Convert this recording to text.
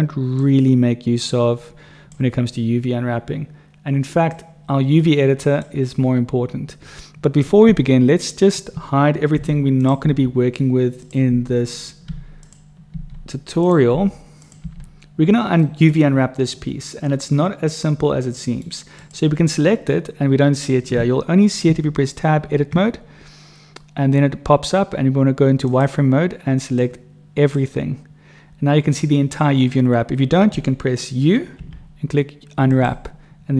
really make use of when it comes to UV unwrapping. And in fact, our UV editor is more important. But before we begin, let's just hide everything we're not going to be working with in this tutorial. We're going to UV unwrap this piece, and it's not as simple as it seems. So we can select it, and we don't see it here. You'll only see it if you press Tab, Edit Mode, and then it pops up, and you want to go into wireframe mode and select everything. And now you can see the entire UV unwrap. If you don't, you can press U and click Unwrap, and